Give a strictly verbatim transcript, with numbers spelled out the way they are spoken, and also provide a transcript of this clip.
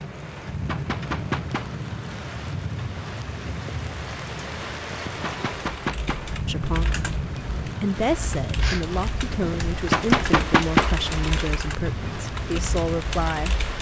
Japan, and best said in the lofty tone which was instinct for more crushing than Joe's impertinence. The sole reply,